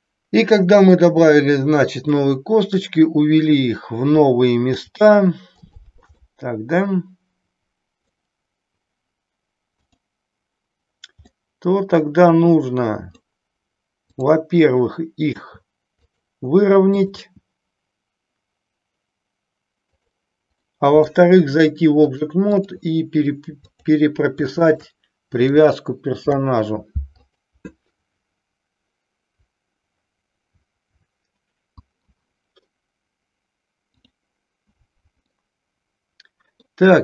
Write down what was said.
И когда мы добавили, значит, новые косточки, увели их в новые места, тогда нужно, во-первых, их выровнять, а во-вторых, зайти в Object Mode и перепрописать привязку к персонажу. Так.